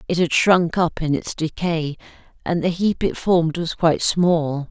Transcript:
It had shrunk up in its decay, and the heap it formed was quite small.